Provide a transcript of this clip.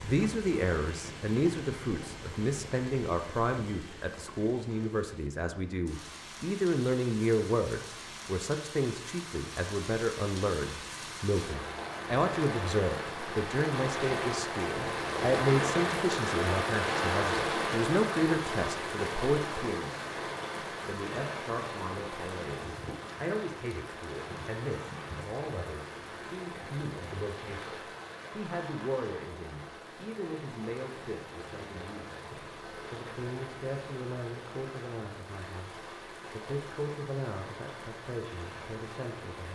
These are the errors, and these are the fruits of misspending our prime youth at the schools and universities as we do, either in learning mere words, or such things chiefly as were better unlearned. Milton. I ought to have observed that during my stay at this school, I had made some proficiency in mathematics and algebra. There was no greater test for the poet king than the F-sharp minor analytic. I always hated school, and this, of all others, seemed knew of the most hateful. He had the warrior in him, even with his mailed fist was something used. For the king was scarcely allowed a quarter of an hour to find out. But this quarter of an hour was at taxation for the century.